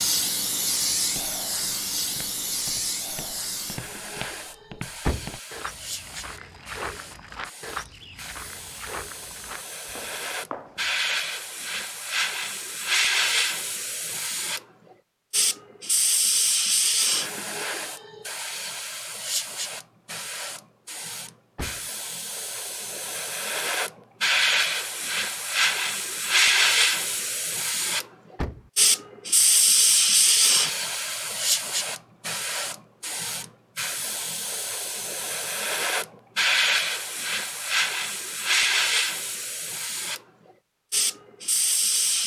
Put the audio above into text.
(no speech)